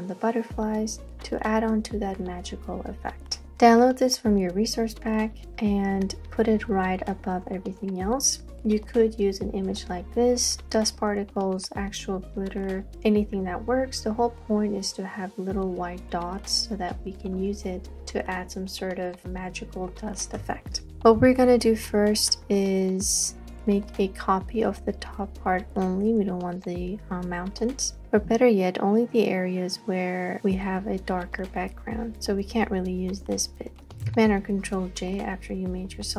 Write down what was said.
the butterflies to add on to that magical effect. Download this from your resource pack and put it right above everything else. You could use an image like this, dust particles, actual glitter, anything that works. The whole point is to have little white dots so that we can use it to add some sort of magical dust effect. What we're gonna do first is make a copy of the top part only. We don't want the mountains, but better yet, only the areas where we have a darker background, so we can't really use this bit. Command or Control J after you made your